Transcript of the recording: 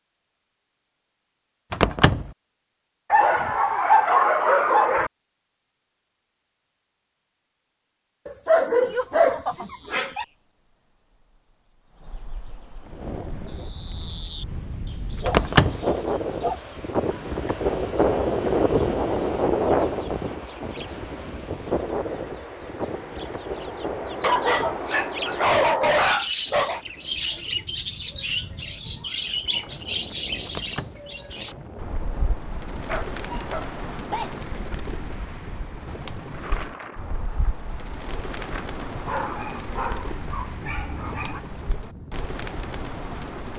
(no speech)